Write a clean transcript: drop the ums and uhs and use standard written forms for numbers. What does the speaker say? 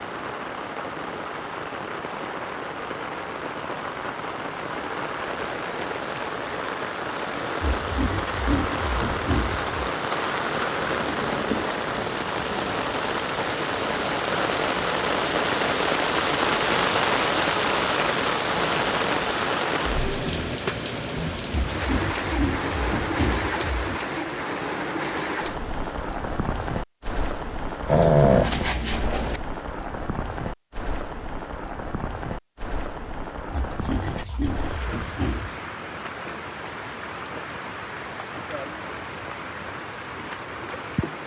(no speech)